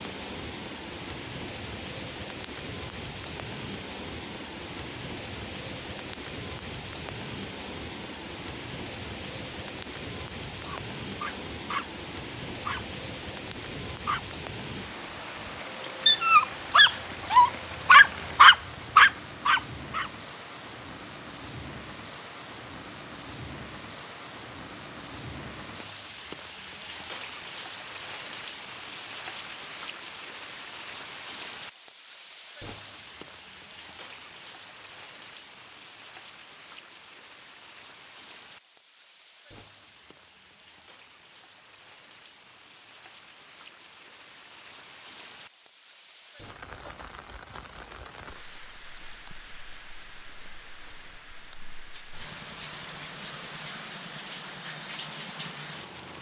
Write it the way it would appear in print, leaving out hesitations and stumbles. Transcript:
(no speech)